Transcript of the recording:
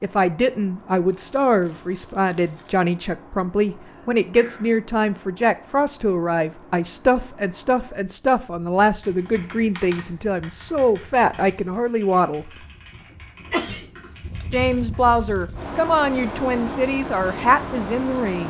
"If I didn't I would starve," responded Johnny Chuck promptly. "When it gets near time for Jack Frost to arrive, I stuff and stuff and stuff on the last of the good green things until I'm so fat I can hardly waddle." James Blausser, come on, you Twin Cities, our hat is in the ring.